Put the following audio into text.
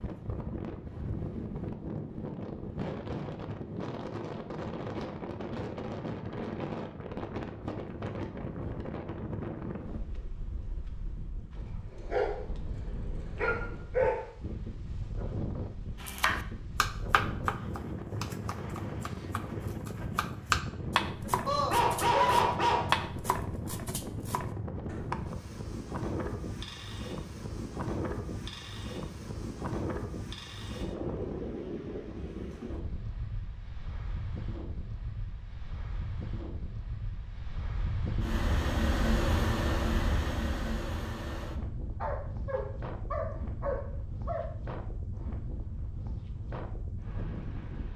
(no speech)